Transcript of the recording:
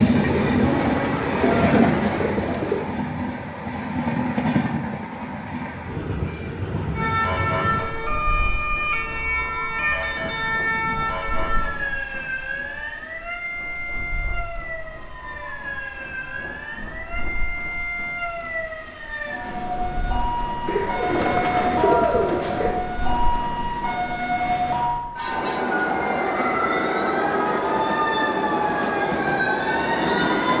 (no speech)